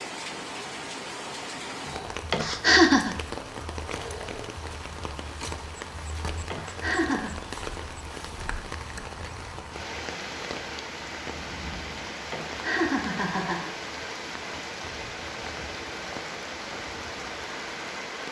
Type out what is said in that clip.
(no speech)